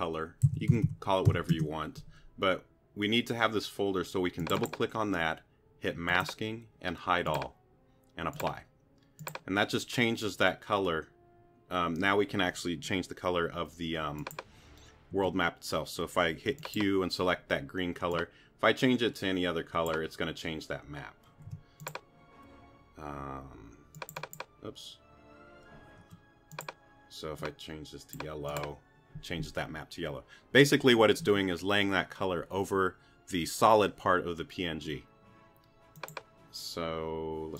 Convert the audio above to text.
color. You can call it whatever you want, but we need to have this folder so we can double click on that, hit masking and hide all, and apply. And that just changes that color. Now we can actually change the color of the world map itself. So if I hit Q and select that green color, if I change it to any other color, it's going to change that map. Oops. So if I change this to yellow, it changes that map to yellow. Basically what it's doing is laying that color over the solid part of the PNG. So